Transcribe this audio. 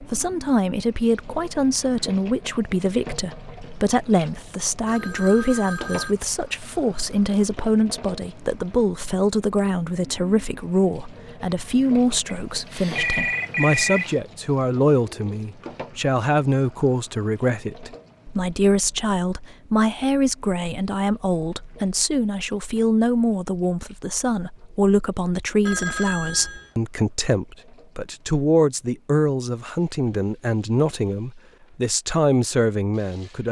For some time it appeared quite uncertain which would be the victor, but at length the stag drove his antlers with such force into his opponent's body that the bull fell to the ground with a terrific roar, and a few more strokes finished him. My subjects who are loyal to me shall have no cause to regret it. My dearest child, my hair is grey and I am old, and soon I shall feel no more the warmth of the sun, or look upon the trees and flowers. And contempt, but towards the Earls of Huntingdon and Nottingham, this time-serving man could